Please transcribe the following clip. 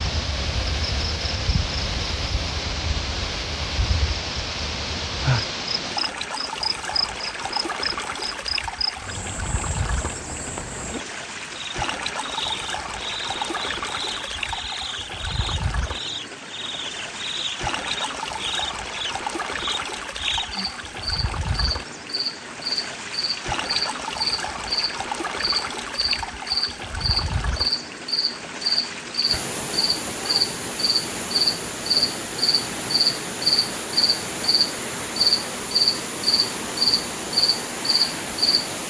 (no speech)